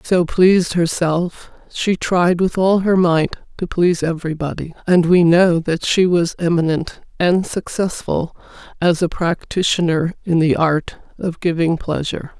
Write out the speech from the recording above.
So pleased herself, she tried with all her might to please everybody, and we know that she was eminent and successful as a practitioner in the art of giving pleasure.